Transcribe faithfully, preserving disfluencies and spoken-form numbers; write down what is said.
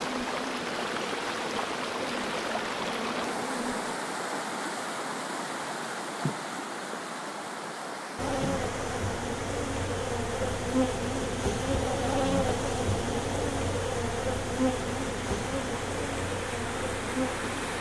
(no speech)